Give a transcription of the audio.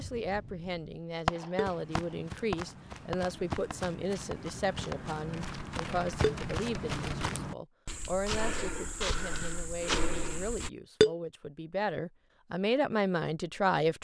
Apprehending that his malady would increase unless we put some innocent deception upon him and caused him to believe that he was useful, or unless we could put him in the way that he was really useful, which would be better, I made up my mind to try if